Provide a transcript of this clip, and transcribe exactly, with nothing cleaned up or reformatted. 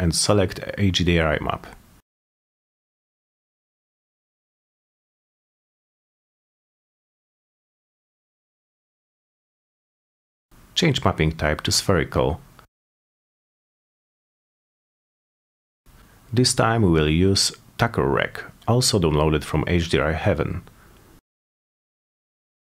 and select H D R I map. Change mapping type to spherical. This time we will use Tacker Rec, also downloaded from H D R I Heaven.